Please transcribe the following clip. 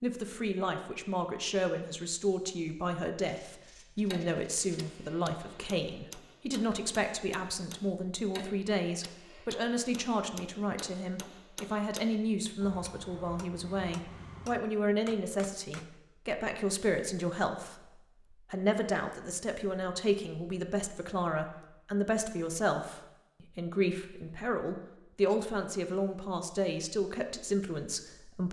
Live the free life which Margaret Sherwin has restored to you by her death. You will know it soon for the life of Cain. He did not expect to be absent more than 2 or 3 days, but earnestly charged me to write to him, if I had any news from the hospital while he was away. Write when you are in any necessity. Get back your spirits and your health. And never doubt that the step you are now taking will be the best for Clara, and the best for yourself. In grief, in peril, the old fancy of long past days still kept its influence,